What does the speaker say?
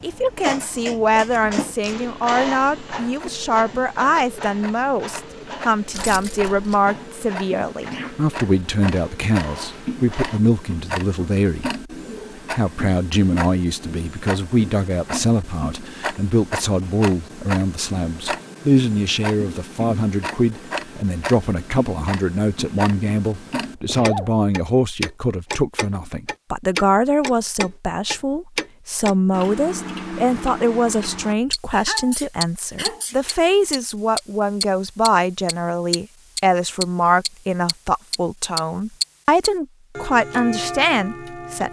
If you can't see whether I'm singing or not, you've sharper eyes than most, Humpty Dumpty remarked severely. After we'd turned out the cows, we put the milk into the little dairy. How proud Jim and I used to be because we dug out the cellar part and built the sod wall around the slabs, losing your share of the 500 quid and then dropping a couple of hundred notes at one gamble, besides buying a horse you could have took for nothing. But the gardener was so bashful, so modest, and thought it was a strange question to answer. The face is what one goes by generally, Alice remarked in a thoughtful tone. I don't quite understand, said